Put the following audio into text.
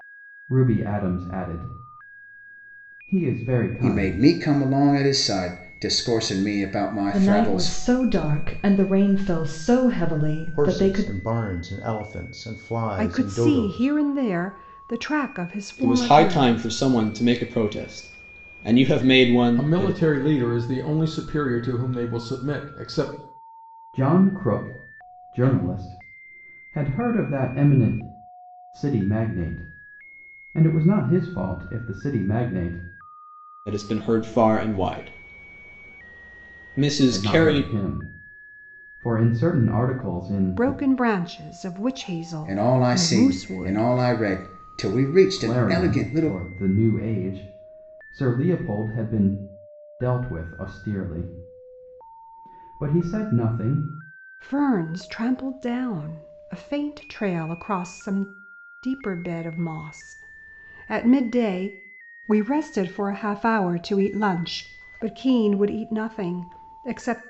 Ruby Adams added, "He is very kind. He made me come along at his side, discoursing me about my travels." The night was so dark, and the rain fell so heavily that they could... Horses and barns and elephants and flies and dodos. I could see here and there the track of his former... It was high time for someone to make a protest, and you have made one... A military leader is the only superior to whom they will submit, except... John Crook, journalist, had heard of that eminent city magnate, and it was not his fault if the city magnate... That has been heard far and wide. Mrs. Carey... him, for in certain articles in... Broken branches of witch hazel and all I see and all I read, till we reached an elegant little... For the New Age, Sir Leopold had been dealt with austerely. But he said nothing. Ferns trampled down, a faint trail across some deeper bed of moss. At midday, we rested for a half hour to eat lunch, but Keene would eat nothing, except